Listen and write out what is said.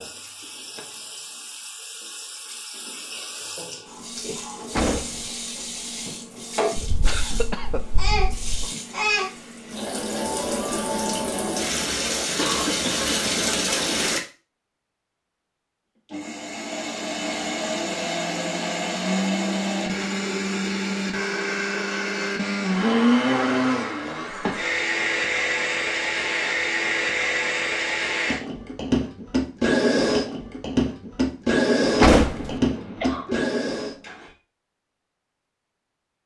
(no speech)